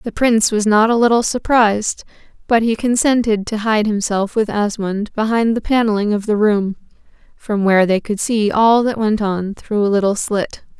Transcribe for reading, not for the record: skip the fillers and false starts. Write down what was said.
The prince was not a little surprised, but he consented to hide himself with Asmund behind the paneling of the room, from where they could see all that went on through a little slit.